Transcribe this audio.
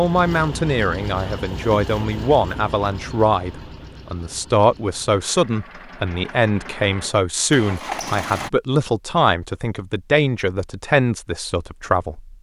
All my mountaineering, I have enjoyed only one avalanche ride, and the start was so sudden and the end came so soon, I had but little time to think of the danger that attends this sort of travel.